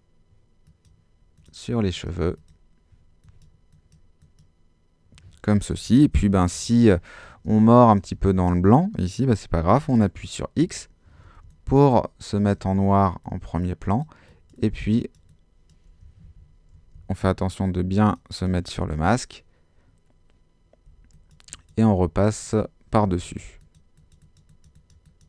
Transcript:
sur les cheveux. Comme ceci. Et puis si on mord un petit peu dans le blanc, ici, c'est pas grave, on appuie sur X pour se mettre en noir en premier plan. Et puis, on fait attention de bien se mettre sur le masque. Et on repasse par-dessus.